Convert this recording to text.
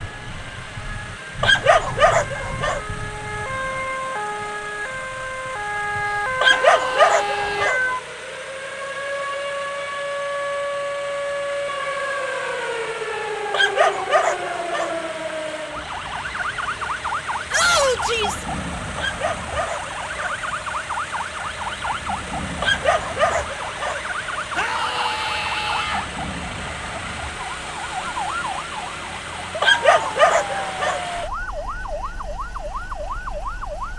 (no speech)